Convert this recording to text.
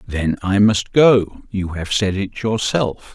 Then I must go. You have said it yourself.